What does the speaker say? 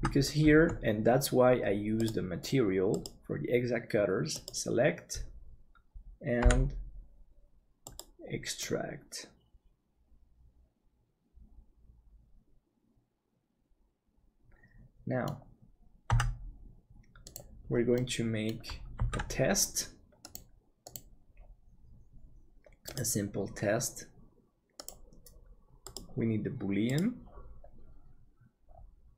because here, and that's why I use the material for the exact cutters, select and extract. Now we're going to make a test, a simple test. We need the Boolean,